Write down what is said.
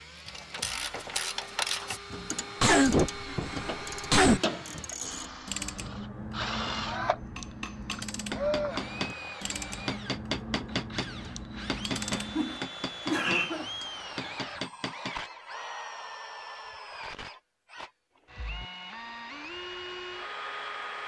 (no speech)